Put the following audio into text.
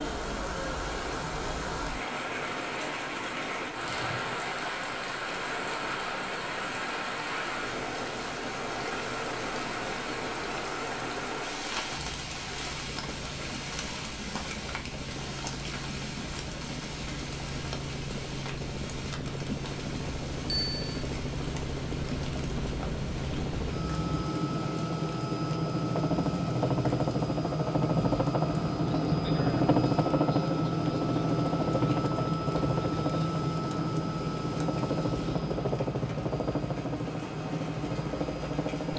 (no speech)